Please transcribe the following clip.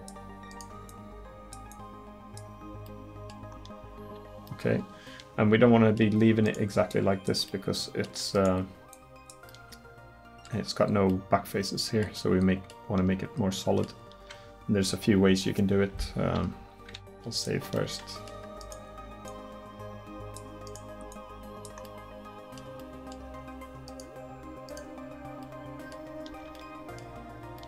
Okay, and we don't want to be leaving it exactly like this because it's got no back faces here, so we want to make it more solid. And there's a few ways you can do it. I'll save first.